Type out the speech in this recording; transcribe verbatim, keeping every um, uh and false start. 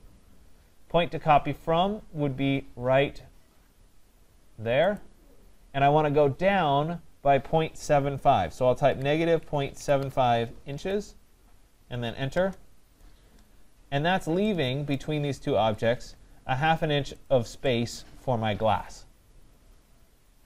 Point to copy from would be right there. And I want to go down by zero point seven five. So I'll type negative zero point seven five inches and then enter. And that's leaving between these two objects a half an inch of space for my glass.